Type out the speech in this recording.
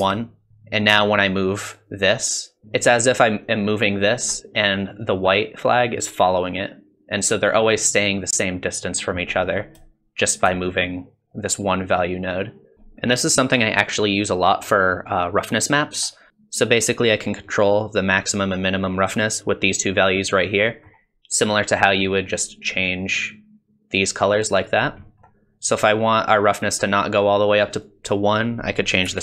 1. And now when I move this, it's as if I am moving this and the white flag is following it. And so they're always staying the same distance from each other just by moving this one value node. And this is something I actually use a lot for roughness maps. So basically I can control the maximum and minimum roughness with these two values right here, similar to how you would just change these colors like that. So if I want our roughness to not go all the way up to 1, I could change this